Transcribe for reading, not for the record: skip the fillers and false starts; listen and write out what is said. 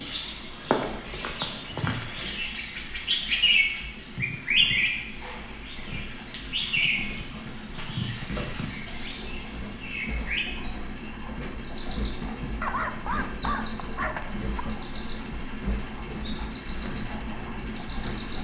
(no speech)